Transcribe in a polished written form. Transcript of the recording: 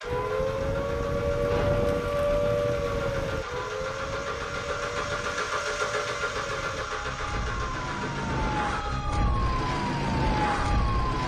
(no speech)